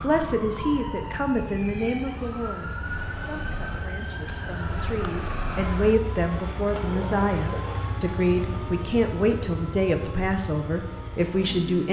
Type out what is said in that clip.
Blessed is he that cometh in the name of the Lord. Some cut branches from the trees and waved them before the Messiah. Decreed, we can't wait till the day of the Passover. If we should do